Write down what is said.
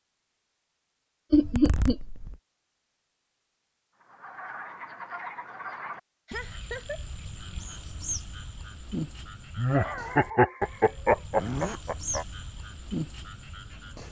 (no speech)